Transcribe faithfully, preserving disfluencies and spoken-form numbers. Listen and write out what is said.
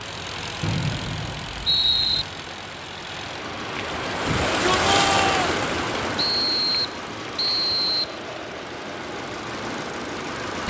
(no speech)